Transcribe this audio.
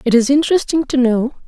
It is interesting to know